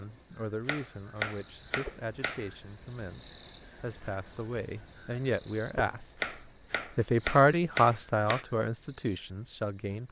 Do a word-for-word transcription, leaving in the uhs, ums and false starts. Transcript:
or the reason on which this agitation commenced, has passed away, and yet we are asked, if a party hostile to our institutions shall gain